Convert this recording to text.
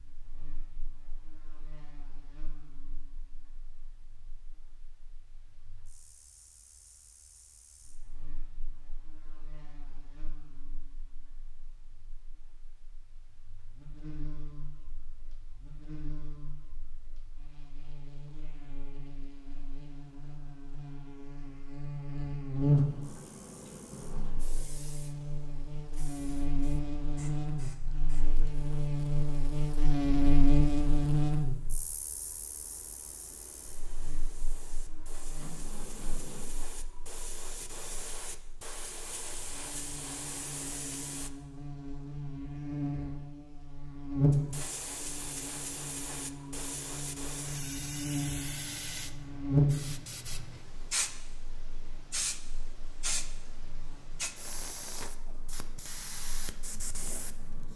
(no speech)